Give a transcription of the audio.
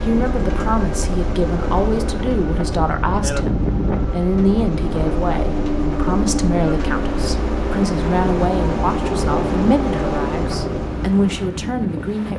He remembered the promise he had given always to do what his daughter asked him, and in the end he gave way, and promised to marry the Countess. The princess ran away and washed herself and mended her rags, and when she returned, the green knight